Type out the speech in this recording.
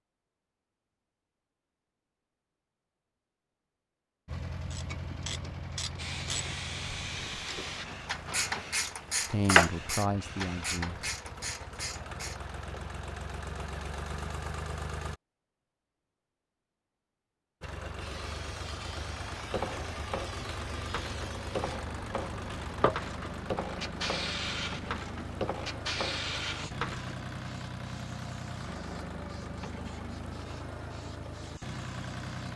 Pain reprised the idea.